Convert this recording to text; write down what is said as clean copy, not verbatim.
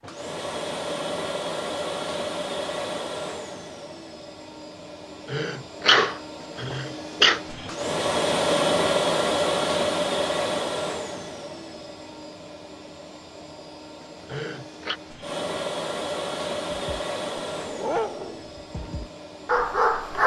(no speech)